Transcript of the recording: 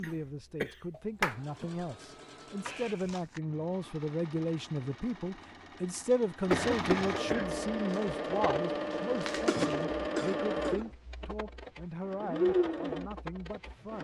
Assembly of the states could think of nothing else. Instead of enacting laws for the regulation of the people, instead of consulting what should seem most wise, most excellent, they could think, talk, and harangue of nothing but fun.